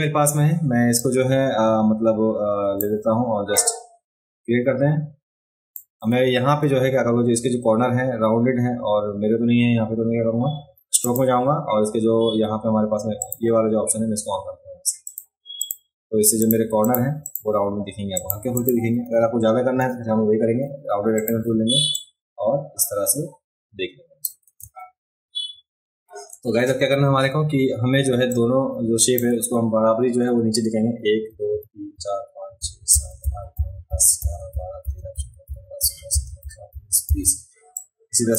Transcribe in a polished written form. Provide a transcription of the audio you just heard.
मेरे पास में है, मैं इसको जो है ले लेता हूँ और जस्ट क्रिएट करते हैं। मैं यहाँ पे जो है क्या करूँगा, जो इसके जो कॉर्नर है राउंडेड है और मेरे तो नहीं है यहाँ पे, तो मैं क्या करूँगा स्ट्रोक में जाऊँगा और इसके जो यहाँ पे हमारे पास में ये वाला जो ऑप्शन है मैं इसको ऑन करता हूँ। तो इससे जो मेरे कॉर्नर हैं वो राउंड में दिखेंगे, आपको हल्के फुल्के दिखेंगे। अगर आपको ज़्यादा करना है तो हम वही करेंगे, राउंडेड रेक्टेंगल टूल लेंगे और इस तरह से देख लेंगे। तो गाइस अब क्या करना है हमारे को कि हमें जो है दोनों जो शेप है उसको हम बराबरी जो है वो नीचे दिखाएंगे। 1 2 3 4 5 6 7 8 9 10 11 12 13 14 15 16 17 18 19 20 इसी तरह